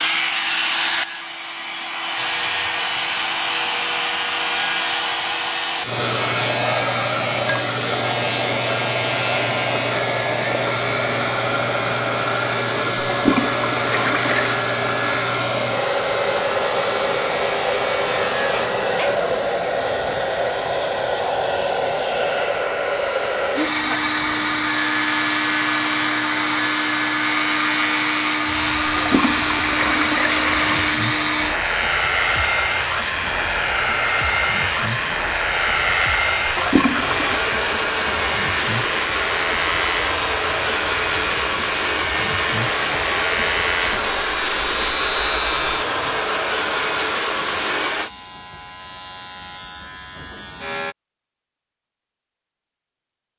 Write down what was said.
(no speech)